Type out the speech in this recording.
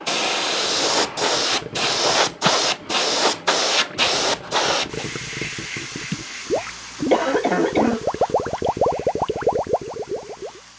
(no speech)